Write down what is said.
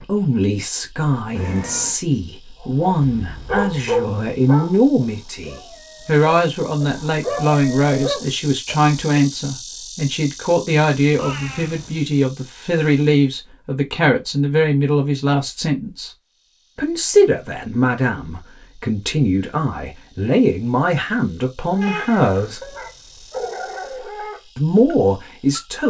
Only sky and sea, one azure enormity. Her eyes were on that late blowing rose as she was trying to answer, and she had caught the idea of the vivid beauty of the feathery leaves of the carrots in the very middle of his last sentence. "Consider then, madame," continued I, laying my hand upon hers, more is told